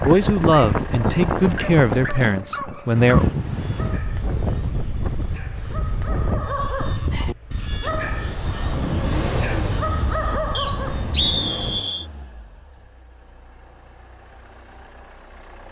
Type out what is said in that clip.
Boys who love and take good care of their parents when they are